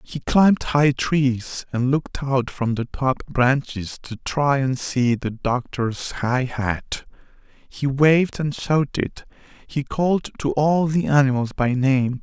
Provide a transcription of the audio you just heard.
He climbed high trees and looked out from the top branches to try and see the doctor's high hat. He waved and shouted. He called to all the animals by name,